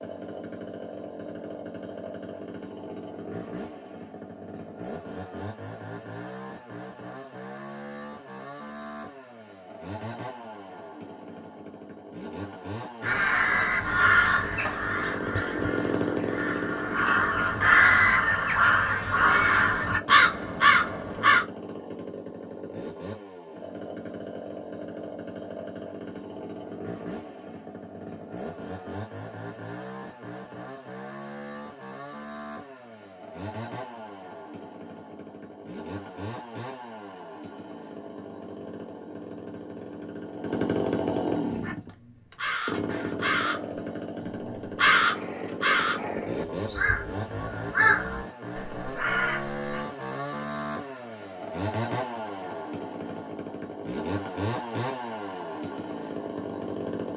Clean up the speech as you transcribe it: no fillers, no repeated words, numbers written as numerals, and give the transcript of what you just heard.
(no speech)